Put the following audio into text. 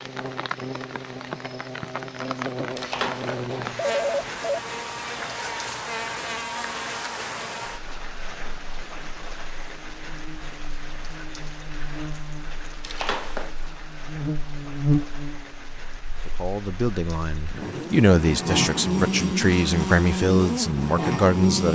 Recall the building line. You know these districts of wretched trees and grimy fields and market gardens that